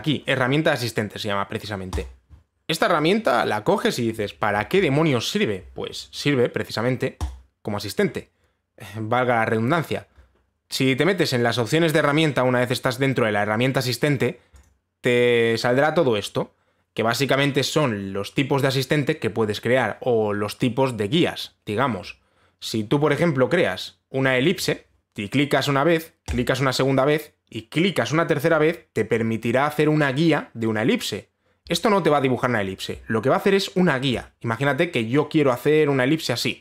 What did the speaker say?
Aquí, herramienta de asistente se llama precisamente. Esta herramienta la coges y dices, ¿para qué demonios sirve? Pues sirve precisamente como asistente. Valga la redundancia. Si te metes en las opciones de herramienta, una vez estás dentro de la herramienta asistente, te saldrá todo esto, que básicamente son los tipos de asistente que puedes crear, o los tipos de guías, digamos. Si tú, por ejemplo, creas una elipse, si clicas una vez, clicas una segunda vez y clicas una tercera vez, te permitirá hacer una guía de una elipse. Esto no te va a dibujar una elipse, lo que va a hacer es una guía. Imagínate que yo quiero hacer una elipse así.